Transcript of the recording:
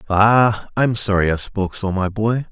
I'm sorry I spoke so, my boy.